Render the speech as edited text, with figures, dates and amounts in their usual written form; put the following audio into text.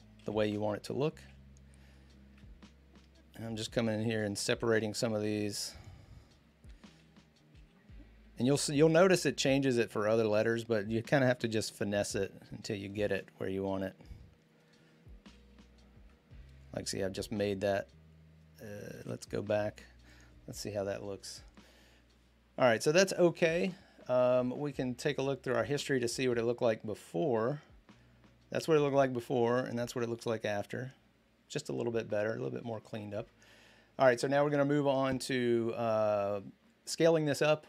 the way you want it to look. And I'm just coming in here and separating some of these. And you'll notice it changes it for other letters, but you kind of have to just finesse it until you get it where you want it. Like, see, I've just made that. Let's go back. Let's see how that looks. All right, so that's okay. We can take a look through our history to see what it looked like before. That's what it looked like before, and that's what it looks like after. Just a little bit better, a little bit more cleaned up. All right, so now we're going to move on to scaling this up.